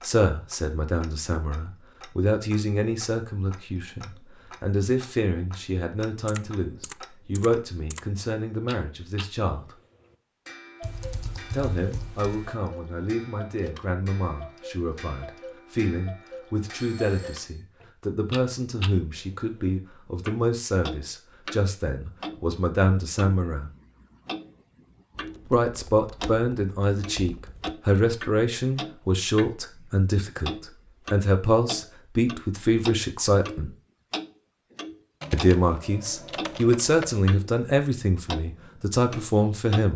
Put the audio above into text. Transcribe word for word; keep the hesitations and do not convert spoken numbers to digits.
"Sir," said Madame de Saint Méran, without using any circumlocution, and as if fearing she had no time to lose, "you wrote to me concerning the marriage of this child." "Tell him I will come when I leave my dear grandmamma," she replied, feeling, with true delicacy, that the person to whom she could be of the most service just then was Madame de Saint Méran. Bright spot burned in either cheek, her respiration was short and difficult, and her pulse beat with feverish excitement. "My dear Marquise, he would certainly have done everything for me that I performed for him.